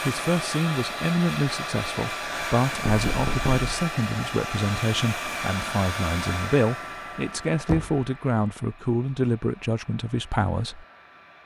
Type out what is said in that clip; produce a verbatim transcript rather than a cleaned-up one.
His first scene was eminently successful, but as it occupied a second in its representation and five lines in the bill, it scarcely afforded ground for a cool and deliberate judgment of his powers.